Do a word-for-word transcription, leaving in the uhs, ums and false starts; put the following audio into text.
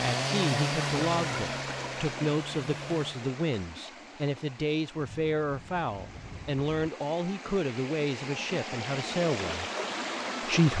At sea he kept a logbook, took notes of the course of the winds, and if the days were fair or foul, and learned all he could of the ways of a ship and how to sail one. Chief